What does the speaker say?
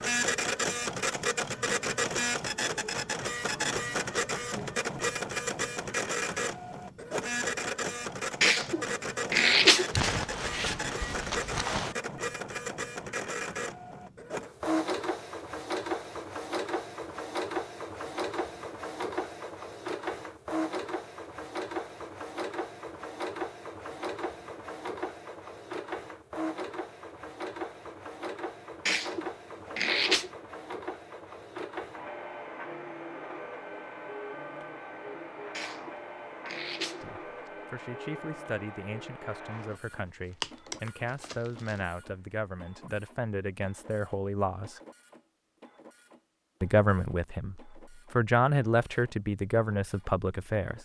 For she chiefly studied the ancient customs of her country, and cast those men out of the government that offended against their holy laws. The government with him, for John had left her to be the governess of public affairs.